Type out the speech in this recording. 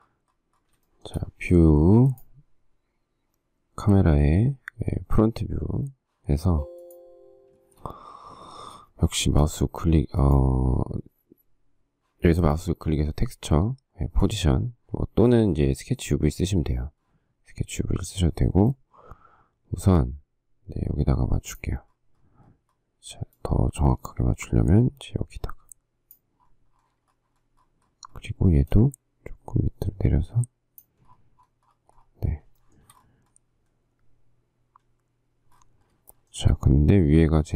자, 뷰 카메라의 프론트 뷰에서 역시 마우스 클릭 여기서 마우스 클릭해서 텍스처 포지션 또는 이제 스케치 UV 쓰시면 돼요. 스케치 UV를 쓰셔도 되고 우선 여기다가 맞출게요. 자, 더 정확하게 맞추려면 이제 여기다가 그리고 얘도 조금 밑으로 내려서 자, 근데 위에가 제